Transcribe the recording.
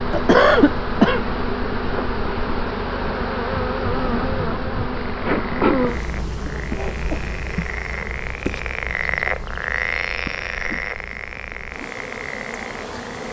(no speech)